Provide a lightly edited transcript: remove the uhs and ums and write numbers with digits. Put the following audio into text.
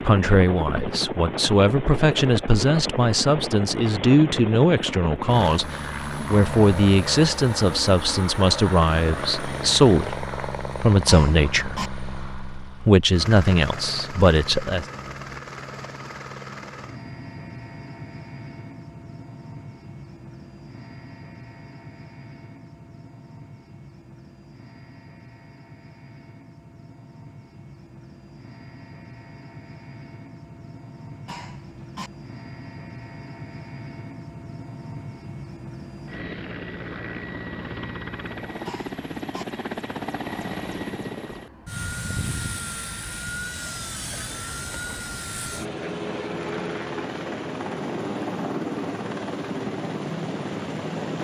Contrariwise, whatsoever perfection is possessed by substance is due to no external cause, wherefore the existence of substance must arise solely from its own nature, which is nothing else but its